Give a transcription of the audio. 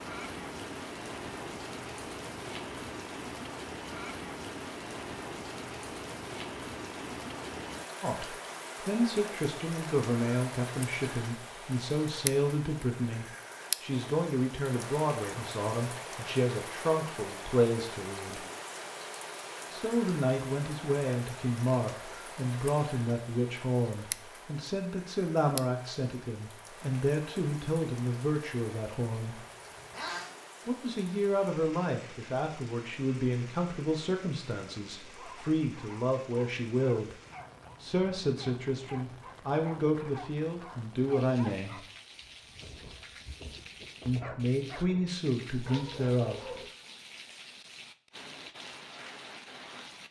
Then Sir Tristram and Gouvernail got them shipping, and so sailed into Brittany. She is going to return to Broadway this autumn, and she has a trunk full of plays to read. So the knight went his way unto King Mark, and brought him that rich horn, and said that Sir Lamorak sent it him, and thereto he told him the virtue of that horn. What was a year out of her life, if afterward she would be in comfortable circumstances, free to love where she willed? Sir, said Sir Tristram, I will go to the field, and do what I may. And made Queen Iseult to drink thereof.